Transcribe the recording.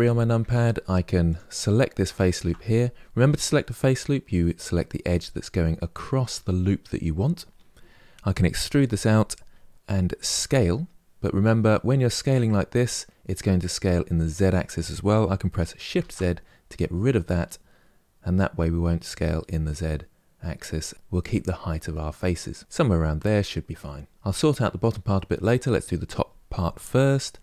On my numpad, I can select this face loop here. Remember, to select a face loop, you select the edge that's going across the loop that you want. I can extrude this out and scale, but remember, when you're scaling like this, it's going to scale in the Z-axis as well. I can press Shift-Z to get rid of that, and that way we won't scale in the Z-axis. We'll keep the height of our faces. Somewhere around there should be fine. I'll sort out the bottom part a bit later. Let's do the top part first.